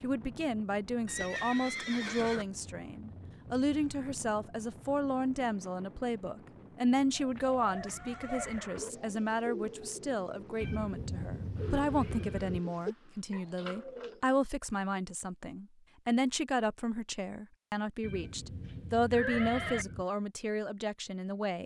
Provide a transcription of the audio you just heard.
She would begin by doing so almost in a drolling strain, alluding to herself as a forlorn damsel in a playbook, and then she would go on to speak of his interests as a matter which was still of great moment to her. "But I won't think of it any more," continued Lily. "I will fix my mind to something." And then she got up from her chair, cannot be reached, though there be no physical or material objection in the way,